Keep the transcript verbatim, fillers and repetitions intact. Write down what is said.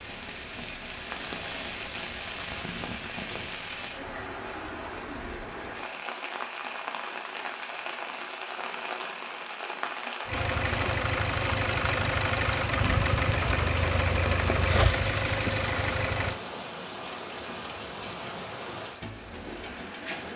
(no speech)